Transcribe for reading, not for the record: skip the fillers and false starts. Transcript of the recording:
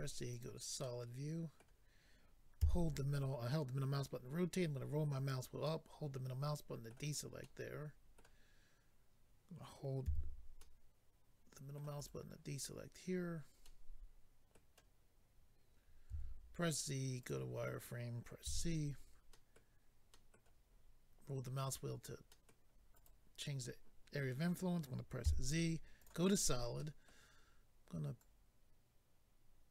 Press A, go to solid view. Hold the middle, I held the middle mouse button to rotate. I'm going to roll my mouse wheel up, hold the middle mouse button to deselect there. I'm going to hold the middle mouse button to deselect here. Press Z, go to wireframe, press C. Roll the mouse wheel to change the area of influence. I'm going to press Z, go to solid. I'm going to